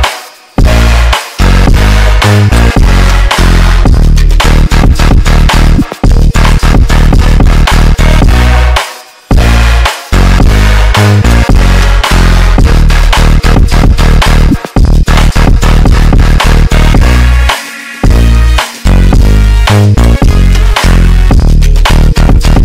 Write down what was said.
(no speech)